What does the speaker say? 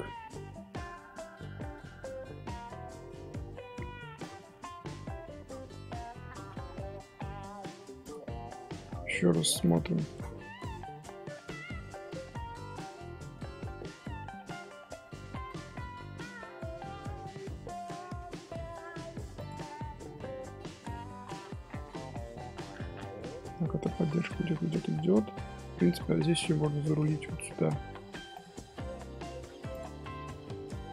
Еще раз смотрим. Так, эта поддержка где-то идет. В принципе, а здесь ее можно зарулить вот сюда.